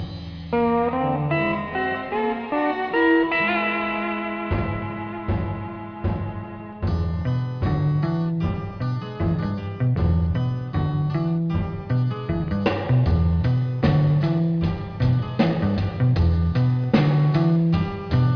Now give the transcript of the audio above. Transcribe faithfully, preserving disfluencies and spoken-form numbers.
(no speech)